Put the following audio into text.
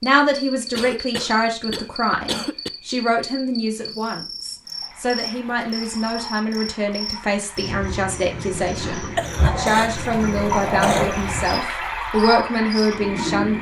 Now that he was directly charged with the crime, she wrote him the news at once, so that he might lose no time in returning to face the unjust accusation. Charged from the mill by Boundary himself, the workman who had been shunned